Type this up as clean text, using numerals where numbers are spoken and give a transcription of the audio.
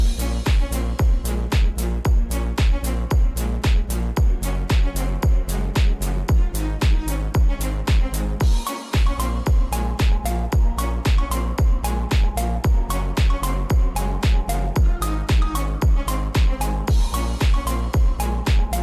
(no speech)